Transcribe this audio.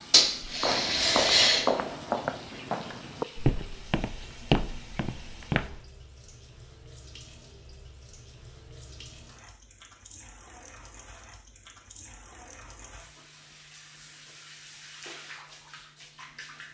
(no speech)